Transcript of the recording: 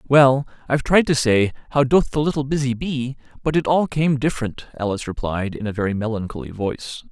"Well, I've tried to say, 'How doth the little busy bee?' but it all came different," Alice replied in a very melancholy voice.